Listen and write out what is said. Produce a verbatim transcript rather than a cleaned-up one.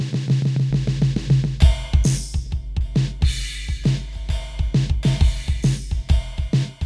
(no speech)